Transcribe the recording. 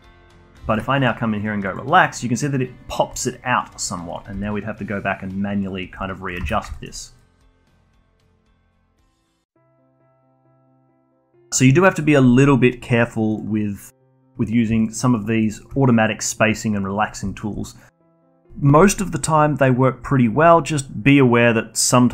But if I now come in here and go relax, you can see that it pops it out somewhat, and now we'd have to go back and manually kind of readjust this. So you do have to be a little bit careful with using some of these automatic spacing and relaxing tools. Most of the time they work pretty well, just be aware that sometimes